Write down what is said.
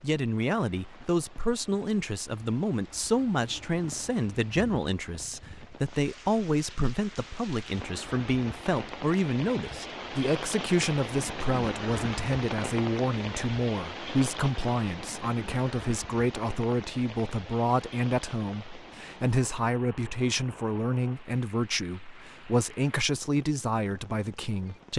Yet in reality, those personal interests of the moment so much transcend the general interests that they always prevent the public interest from being felt or even noticed. The execution of this prelate was intended as a warning to more, whose compliance, on account of his great authority both abroad and at home, and his high reputation for learning and virtue, was anxiously desired by the king.